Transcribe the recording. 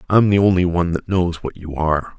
I'm the only one that knows what you are.